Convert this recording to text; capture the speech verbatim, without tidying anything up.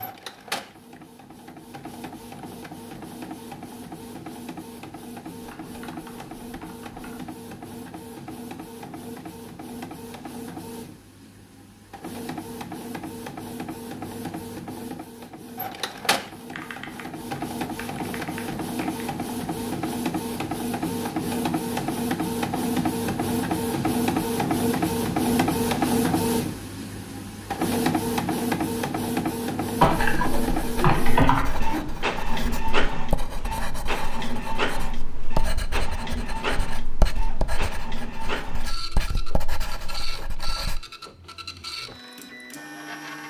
(no speech)